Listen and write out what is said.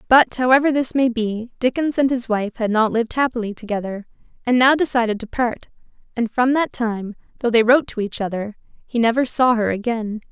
But, however this may be, Dickens and his wife had not lived happily together, and now decided to part, and from that time, though they wrote to each other, he never saw her again.